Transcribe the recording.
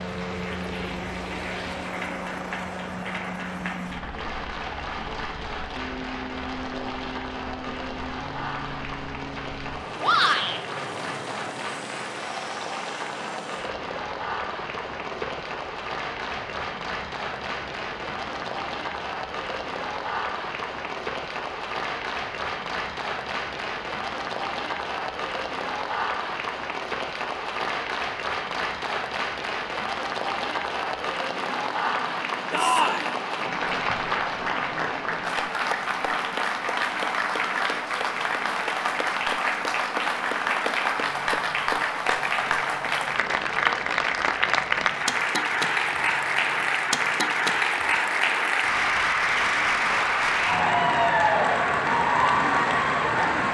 (no speech)